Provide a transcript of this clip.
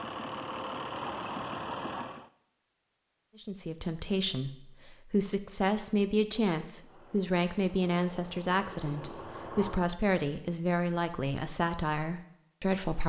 Efficiency of temptation, whose success may be a chance, whose rank may be an ancestor's accident, whose prosperity is very likely a satire. Dreadful